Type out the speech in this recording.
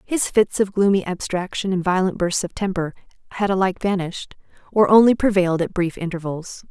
His fits of gloomy abstraction and violent bursts of temper had alike vanished, or only prevailed at brief intervals.